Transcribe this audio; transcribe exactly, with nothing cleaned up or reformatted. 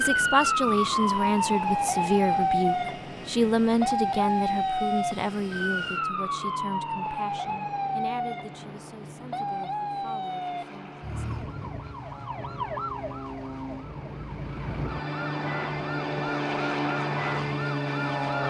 His expostulations were answered with severe rebuke. She lamented again that her prudence had ever yielded to what she termed compassion, and added that she was so sensible of the folly of her